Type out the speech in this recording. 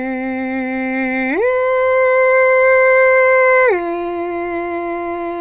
(no speech)